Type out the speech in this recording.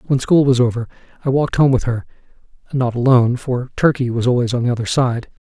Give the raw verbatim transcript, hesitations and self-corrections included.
When school was over, I walked home with her, not alone, for Turkey was always on the other side.